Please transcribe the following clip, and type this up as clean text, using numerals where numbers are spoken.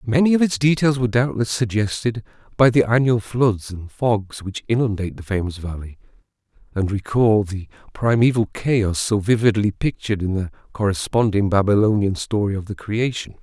Many of its details were doubtless suggested by the annual floods and fogs which inundate the famous valley, and recall the primeval chaos so vividly pictured in the corresponding Babylonian story of the creation.